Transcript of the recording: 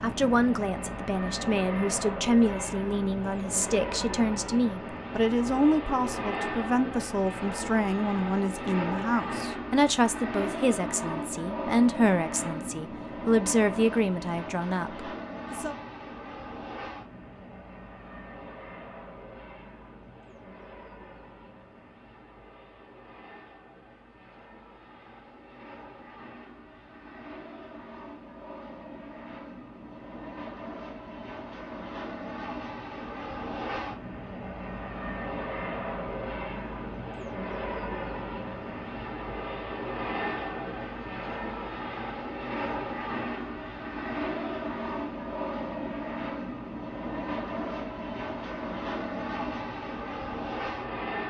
After one glance at the banished man who stood tremulously leaning on his stick, she turns to me. But it is only possible to prevent the soul from straying when one is in the house. And I trust that both His Excellency and Her Excellency will observe the agreement I have drawn up. So...